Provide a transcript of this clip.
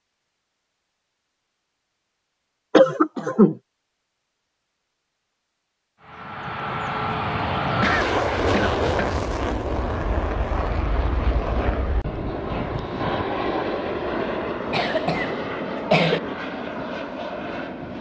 (no speech)